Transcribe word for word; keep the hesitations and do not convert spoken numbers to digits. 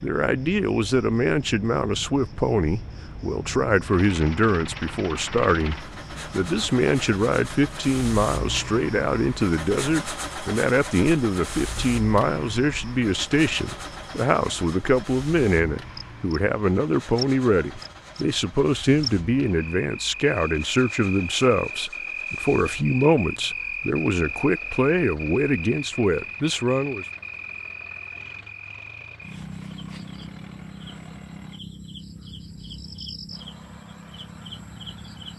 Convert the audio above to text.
Their idea was that a man should mount a swift pony, well tried for his endurance before starting, that this man should ride fifteen miles straight out into the desert, and that at the end of the fifteen miles there should be a station, a house with a couple of men in it, who would have another pony ready. They supposed him to be an advanced scout in search of themselves, and for a few moments there was a quick play of wet against wet. This run was...